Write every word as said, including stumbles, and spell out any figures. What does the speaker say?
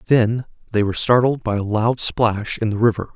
Then they were startled by a loud splash in the river.